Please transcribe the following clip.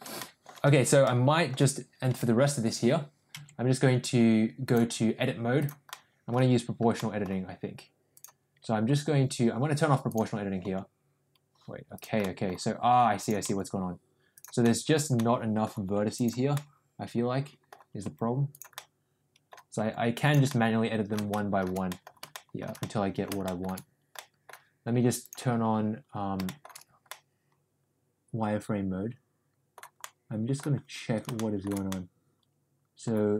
Okay, so I might just, and for the rest of this here, I'm just going to go to edit mode. I'm going to use proportional editing, I think. So I'm just going to, I'm going to turn off proportional editing here. Wait, okay. So, I see what's going on. So there's just not enough vertices here, I feel like, is the problem. So I can just manually edit them one by one here until I get what I want. Let me just turn on wireframe mode. I'm just going to check what is going on. So